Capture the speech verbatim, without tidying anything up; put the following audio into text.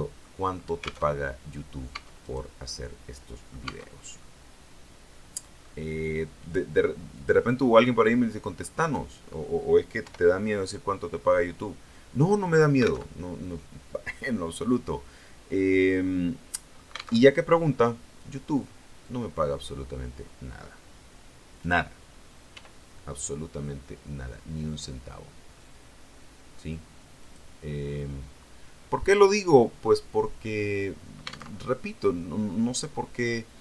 cuánto te paga YouTube por hacer estos videos. Eh, de, de, de repente hubo alguien por ahí y me dice, contestanos, o, o, o es que te da miedo decir cuánto te paga YouTube. No, no me da miedo, no, no, en lo absoluto. Eh, y ya que pregunta, YouTube no me paga absolutamente nada. Nada. Absolutamente nada. Ni un centavo. ¿Sí? Eh, ¿Por qué lo digo? Pues porque, repito, no, no sé por qué